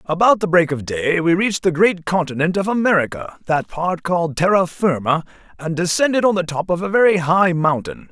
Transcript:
About the break of day, we reached the great continent of America, that part called terra firma, and descended on the top of a very high mountain.